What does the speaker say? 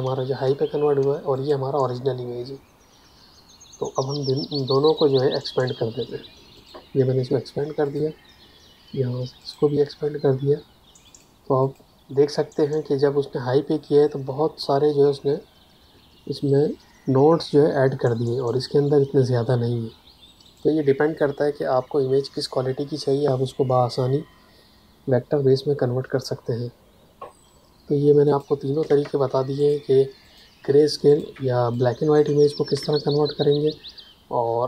हमारा जो हाई पे कन्वर्ट हुआ है और ये हमारा ओरिजिनल इमेज है। तो अब हम दोनों को जो है एक्सपेंड कर देते हैं। ये मैंने इसको एक्सपेंड कर दिया, यहाँ इसको भी एक्सपेंड कर दिया। तो आप देख सकते हैं कि जब उसने हाई पे किया है तो बहुत सारे जो है उसने इसमें नोड्स जो है ऐड कर दिए और इसके अंदर इतने ज़्यादा नहीं है। तो ये डिपेंड करता है कि आपको इमेज किस क्वालिटी की चाहिए, आप उसको बआसानी वेक्टर बेस में कन्वर्ट कर सकते हैं। तो ये मैंने आपको तीनों तरीके बता दिए हैं कि ग्रे स्केल या ब्लैक एंड वाइट इमेज को किस तरह कन्वर्ट करेंगे और